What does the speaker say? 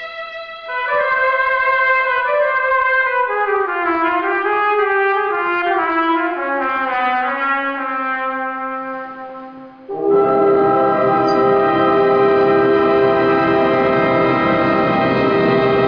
(no speech)